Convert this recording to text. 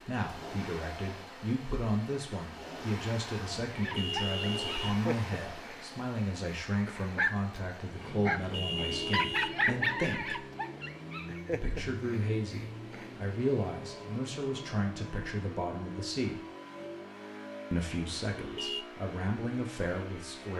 Now, he directed, you put on this one. He adjusted a second contrivance upon my head, smiling as I shrank from the contact of the cold metal on my skin. And think! The picture grew hazy. I realized Mercer was trying to picture the bottom of the sea. In a few seconds, a rambling affair with square